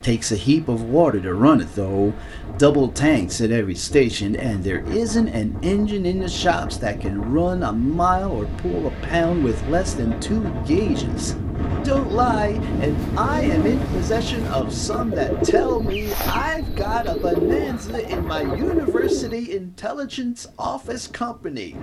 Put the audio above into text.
Takes a heap of water to run it though, double tanks at every station, and there isn't an engine in the shops that can run a mile or pull a pound with less than 2 gauges. Don't lie, and I am in possession of some that tell me I've got a bonanza in my University Intelligence Office company.